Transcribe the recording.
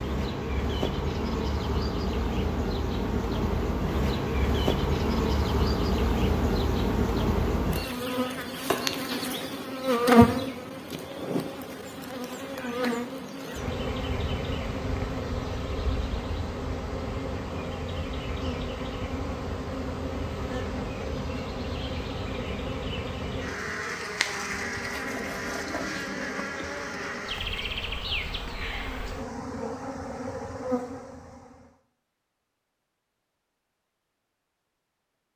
(no speech)